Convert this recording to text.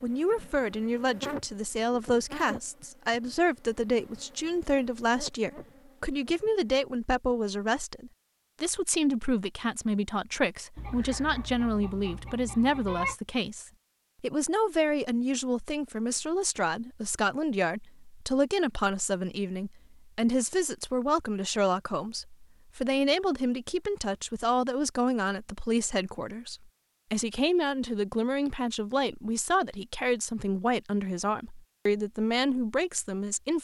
When you referred in your ledger to the sale of those casts, I observed that the date was June 3rd of last year. Could you give me the date when Beppo was arrested? This would seem to prove that cats may be taught tricks, which is not generally believed, but is nevertheless the case. It was no very unusual thing for Mr. Lestrade, of Scotland Yard, to look in upon us of an evening, and his visits were welcome to Sherlock Holmes, for they enabled him to keep in touch with all that was going on at the police headquarters. As he came out into the glimmering patch of light, we saw that he carried something white under his arm. That the man who breaks them is